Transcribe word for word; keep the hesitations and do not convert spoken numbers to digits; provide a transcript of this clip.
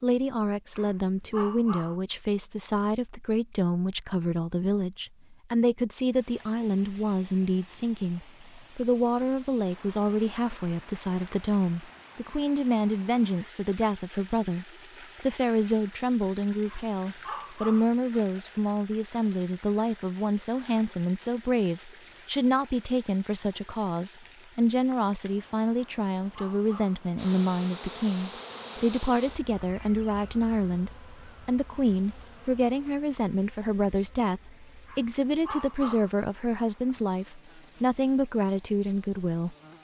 Lady Aurex led them to a window which faced the side of the great dome which covered all the village, and they could see that the island was indeed sinking, for the water of the lake was already halfway up the side of the dome. The queen demanded vengeance for the death of her brother. The fair Isoude trembled and grew pale, but a murmur rose from all the assembly that the life of one so handsome and so brave should not be taken for such a cause, and generosity finally triumphed over resentment in the mind of the king. They departed together and arrived in Ireland, and the queen, forgetting her resentment for her brother's death, exhibited to the preserver of her husband's life nothing but gratitude and goodwill.